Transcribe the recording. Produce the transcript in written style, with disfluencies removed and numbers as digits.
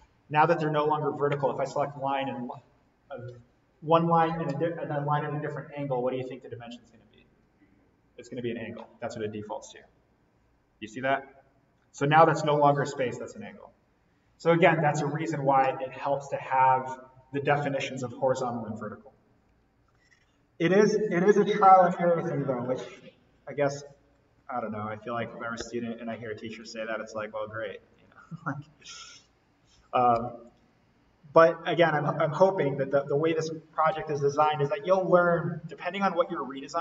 Now that they're no longer vertical, if I select line and one line and then line at a different angle, what do you think the dimension is going to be? It's going to be an angle. That's what it defaults to. You see that? So now that's no longer space, that's an angle. So again, that's a reason why it helps to have the definitions of horizontal and vertical. It is a trial and error thing though, which I guess, I don't know, I feel like if I'm a student and I hear a teacher say that, it's like, well, great. You know? But again, I'm hoping that the way this project is designed is that you'll learn, depending on what you're redesigning,